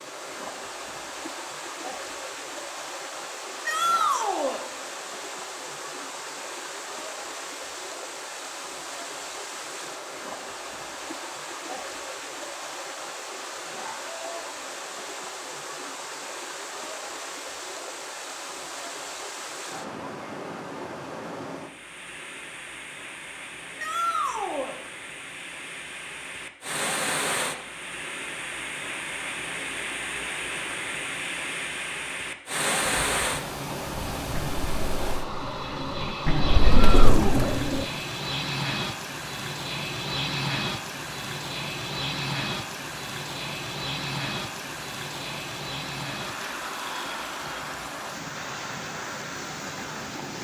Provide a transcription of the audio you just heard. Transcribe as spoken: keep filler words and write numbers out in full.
(no speech)